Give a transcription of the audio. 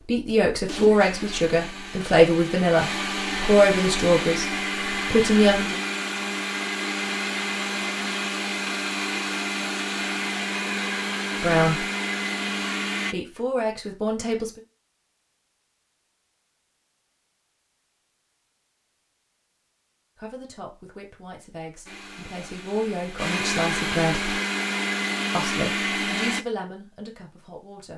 Beat the yolks of 4 eggs with sugar and flavour with vanilla. Pour over the strawberries. Put in the oven. Brown. Beat 4 eggs with 1 tablespoon. Cover the top with whipped whites of eggs and place a raw yolk on each slice of bread. Lastly, the juice of a lemon and a cup of hot water.